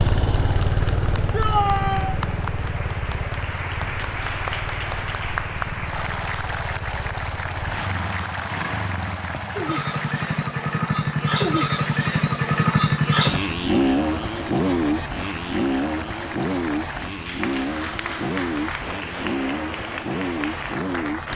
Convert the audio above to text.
(no speech)